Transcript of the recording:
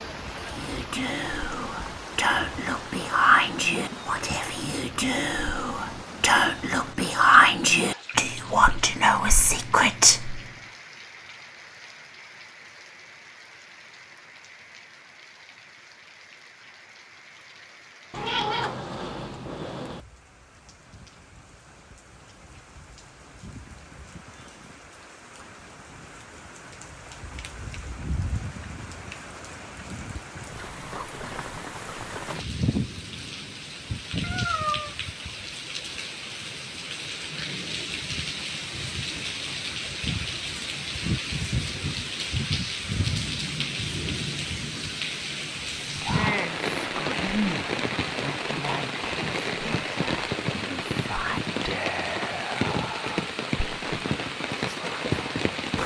You do. Don't look behind you. Whatever you do, don't look behind you. Do you want to know a secret?